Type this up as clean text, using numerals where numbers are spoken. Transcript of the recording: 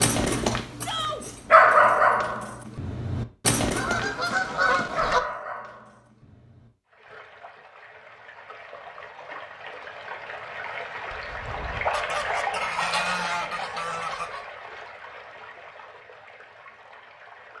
(no speech)